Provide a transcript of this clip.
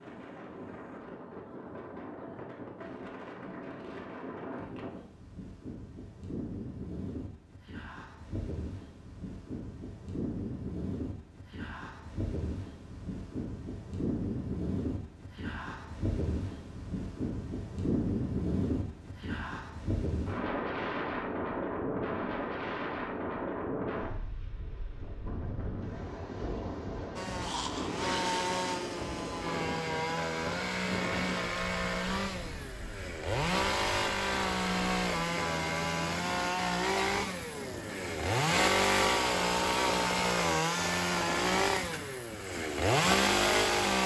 (no speech)